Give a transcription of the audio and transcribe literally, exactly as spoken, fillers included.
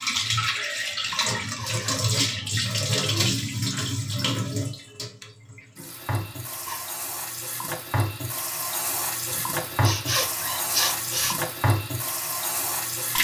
(no speech)